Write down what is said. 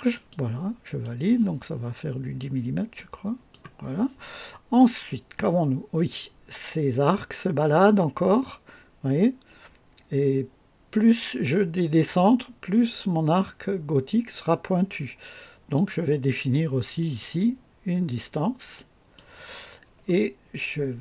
large. Voilà, je valide, donc ça va faire du 10 mm, je crois. Voilà. Ensuite, qu'avons-nous? Oui, ces arcs se baladent encore, vous voyez, et plus je décentre, plus mon arc gothique sera pointu. Donc je vais définir aussi ici une distance, et je